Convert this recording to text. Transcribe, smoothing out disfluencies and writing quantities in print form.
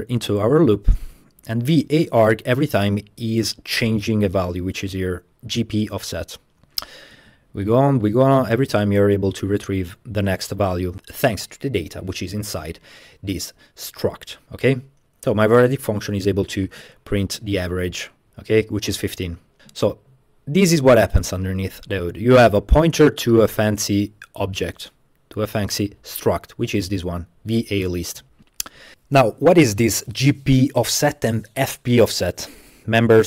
into our loop, and VARG every time is changing a value, which is your GP offset. We go on, every time you're able to retrieve the next value thanks to the data which is inside this struct. Okay, so my variadic function is able to print the average, okay, which is 15. So this is what happens underneath the hood. You have a pointer to a fancy object, to a fancy struct, which is this one, VA list. Now, what is this GP offset and FP offset? Members